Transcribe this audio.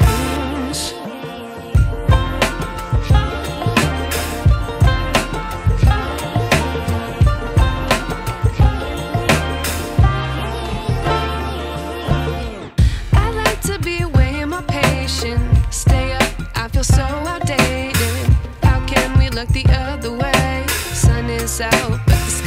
Stay up, I feel so outdated. How can we look the other way? Sun is out, but the